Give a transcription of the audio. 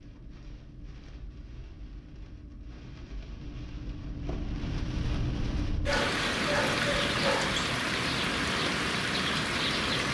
(no speech)